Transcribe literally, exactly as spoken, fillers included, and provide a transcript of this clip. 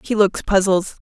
He looks puzzled.